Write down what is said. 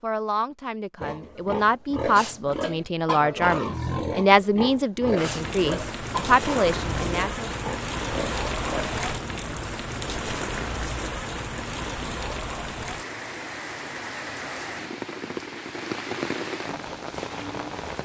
For a long time to come, it will not be possible to maintain a large army, and as the means of doing this increase, the population and natural